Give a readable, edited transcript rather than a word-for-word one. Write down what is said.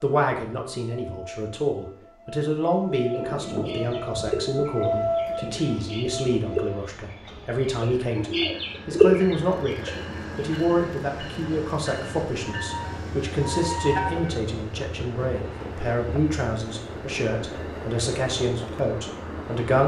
The wag had not seen any vulture at all, but it had long been the custom of the young Cossacks in the cordon to tease and mislead Uncle Eroshka every time he came to them. His clothing was not rich, but he wore it with that peculiar Cossack foppishness which consisted in imitating the Chechen brave, a pair of blue trousers, a shirt, and a Circassian coat, and a gun